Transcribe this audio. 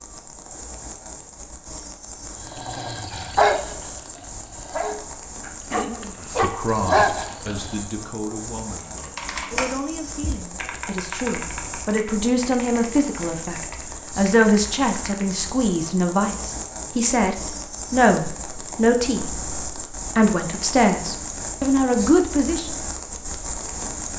To cry as the Dakota woman. It was only a feeling, it is true, but it produced on him a physical effect, as though his chest had been squeezed in a vice. He said, no tea, and went upstairs, giving her a good position.